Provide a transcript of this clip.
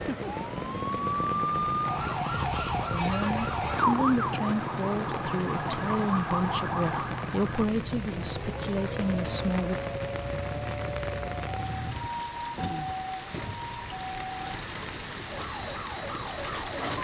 And when the train crawled through a towering bunch of rock, the operator, who was speculating in a small